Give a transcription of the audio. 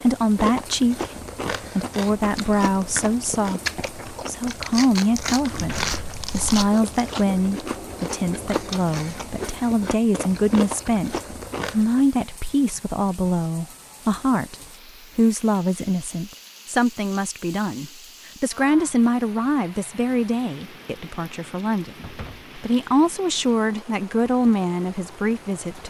and on that cheek, and o'er that brow so soft, so calm yet eloquent, the smiles that win, the tints that glow, that tell of days in goodness spent, a mind at peace with all below, a heart whose love is innocent. Something must be done. This Grandison might arrive this very day, get departure for London. But he also assured that good old man of his brief visit to